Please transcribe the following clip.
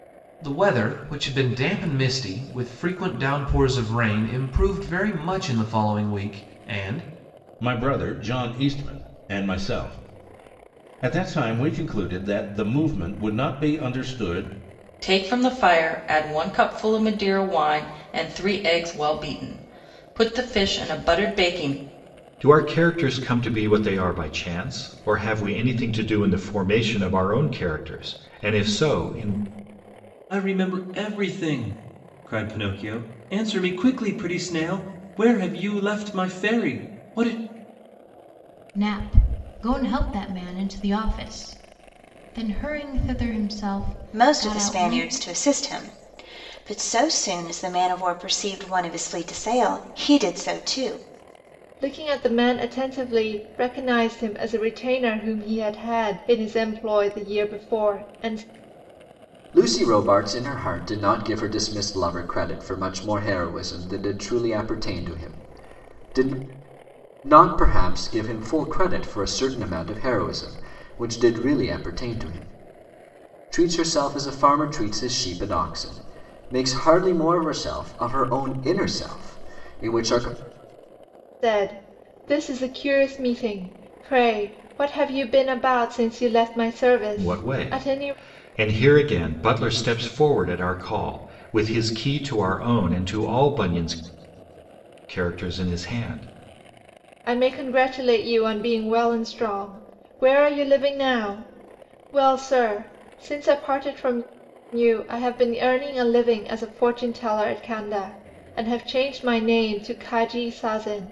The weather, which had been damp and misty, with frequent downpours of rain, improved very much in the following week, and my brother, John Eastman, and myself. At that time we concluded that the movement would not be understood. Take from the fire, add 1 cupful of Madeira wine, and 3 eggs well beaten. Put the fish in a buttered baking. Do our characters come to be what they are by chance, or have we anything to do in the formation of our own characters? And if so, I remember everything, cried Pinocchio. Answer me quickly, pretty snail. Where have you left my fairy? Nap, go and help that man into the office. Then hurrying thither himself, most of the Spaniards to assist him. But so soon as the man-of-war perceived one of his fleet to sail, he did so too. Looking at the man attentively, recognized him as a retainer whom he had had in his employ the year before, and Lucy Robarts in her heart did not give her dismissed lover credit for much more heroism than did truly appertain to him. Did not perhaps give him full credit for a certain amount of heroism, which did really appertain to him. Treats herself as a farmer treats his sheep and oxen, makes hardly more of herself, of her own inner self, in which are said, "This is a curious meeting. Pray, what have you been about since you left my service?" What way? At any... And here again Butler steps forward at our call, with his key to our own and to all Bunyan's characters in his hand. I may congratulate you on being well and strong. Where are you living now? Well, sir, since I parted from you, I have been earning a living as a fortune-teller at Kanda, and have changed my name to Kaji Sazin.